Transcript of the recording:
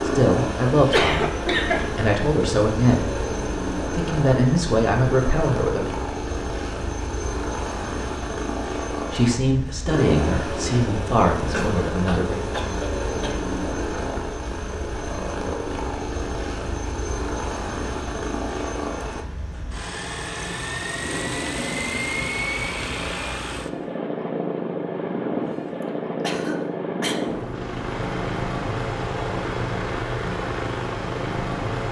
Still, I loved her, and I told her so again, thinking that in this way I might repel her with it. She seemed studying her, seeing far in this corner of another room.